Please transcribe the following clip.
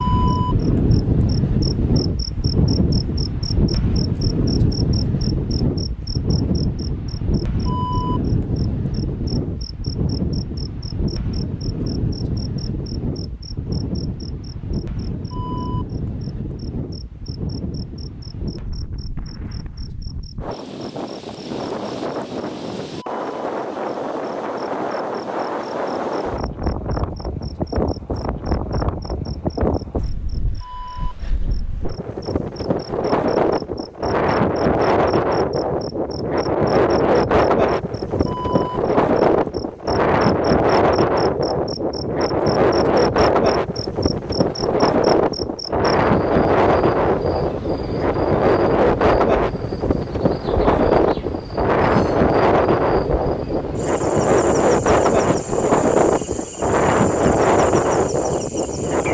(no speech)